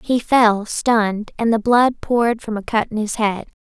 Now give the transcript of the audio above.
He fell, stunned, and the blood poured from a cut in his head.